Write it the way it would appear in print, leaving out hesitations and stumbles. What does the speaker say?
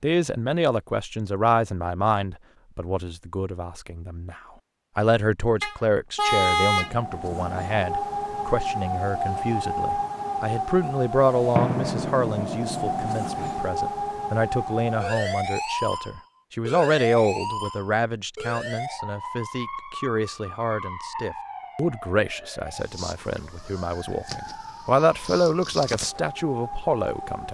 These and many other questions arise in my mind, but what is the good of asking them now? I led her towards the cleric's chair, the only comfortable one I had, questioning her confusedly. I had prudently brought along Mrs. Harling's useful commencement present. Then I took Lena home under its shelter. She was already old, with a ravaged countenance and a physique curiously hard and stiff. "Good gracious," I said to my friend with whom I was walking. "Why, that fellow looks like a statue of Apollo, come to